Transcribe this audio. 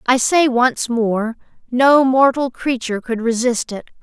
I say once more, no mortal creature could resist it.